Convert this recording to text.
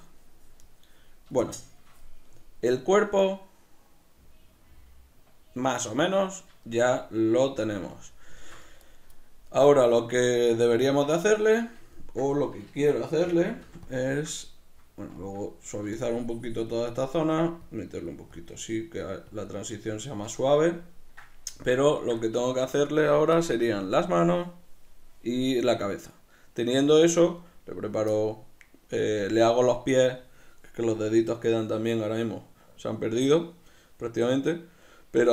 Bueno, el cuerpo más o menos ya lo tenemos. Ahora lo que deberíamos de hacerle, o lo que quiero hacerle, es, bueno, luego suavizar un poquito toda esta zona, meterle un poquito así, que la transición sea más suave. Pero lo que tengo que hacerle ahora serían las manos y la cabeza. Teniendo eso, le preparo, le hago los pies, que los deditos quedan también ahora mismo, se han perdido prácticamente.